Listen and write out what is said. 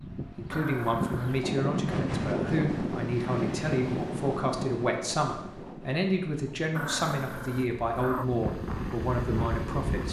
including one from a meteorological expert who, I need hardly tell you, forecasted a wet summer, and ended with a general summing up of the year by Old Moore, or one of the minor prophets.